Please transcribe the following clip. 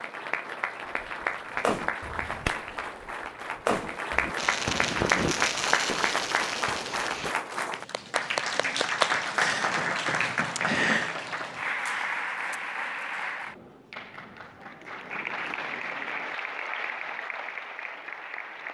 (no speech)